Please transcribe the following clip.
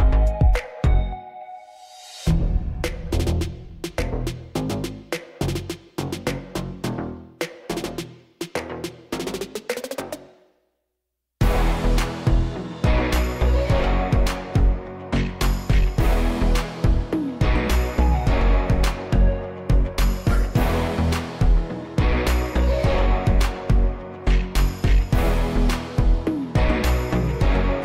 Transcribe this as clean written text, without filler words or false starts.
(no speech)